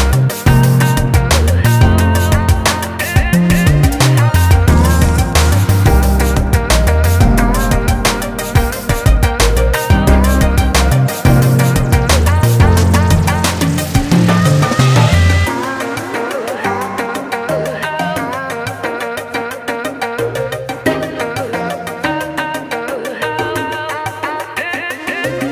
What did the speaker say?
(no speech)